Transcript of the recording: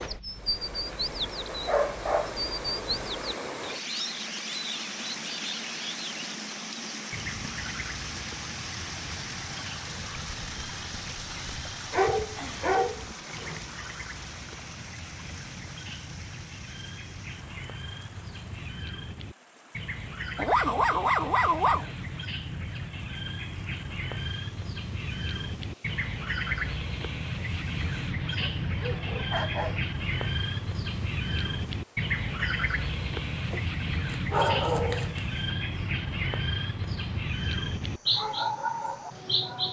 (no speech)